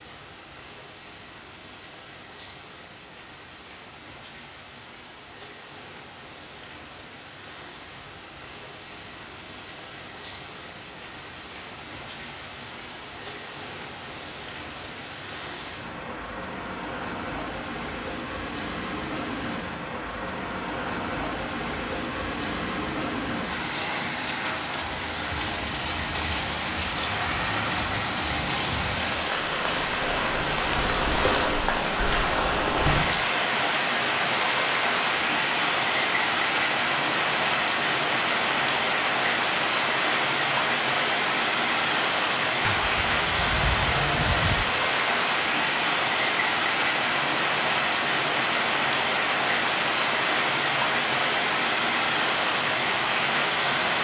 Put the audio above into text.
(no speech)